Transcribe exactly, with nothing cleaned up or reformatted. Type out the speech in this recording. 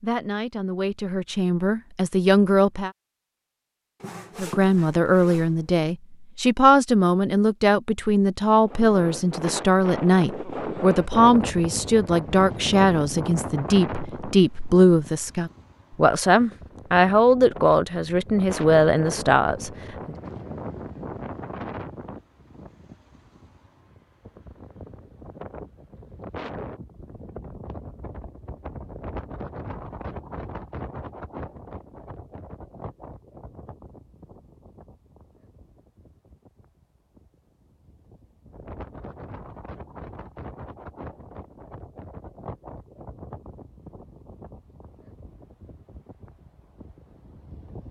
That night, on the way to her chamber, as the young girl passed her grandmother earlier in the day, she paused a moment and looked out between the tall pillars into the starlit night, where the palm trees stood like dark shadows against the deep, deep blue of the sky. Well, sir, I hold that God has written his will in the stars.